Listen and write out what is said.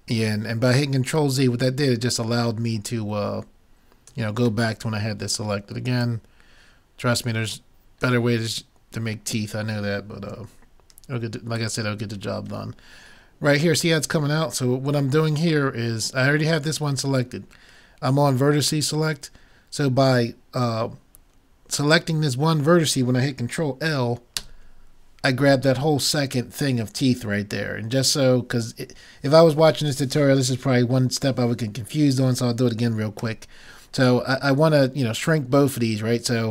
Yeah, and by hitting Control Z, what that did, it just allowed me to, you know, go back to when I had this selected again. Trust me, there's better ways to make teeth. I know that, but like I said, I'll get the job done. Right here, see how it's coming out? So what I'm doing here is, I already have this one selected. I'm on vertice select. So by selecting this one vertice, when I hit Control L, I grabbed that whole second thing of teeth right there. And just so, because if I was watching this tutorial, this is probably one step I would get confused on, so I'll do it again real quick. So I want to, you know, shrink both of these, right? So